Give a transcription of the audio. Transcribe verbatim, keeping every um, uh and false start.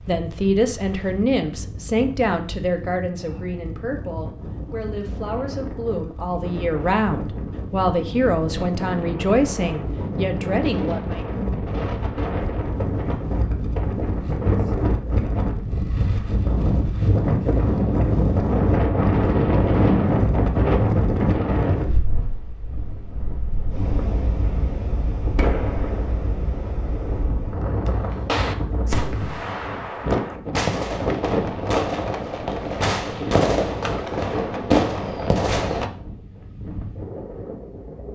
Then Thetis and her nymphs sank down to their gardens of green and purple, where live flowers of bloom all the year round, while the heroes went on rejoicing, yet dreading what might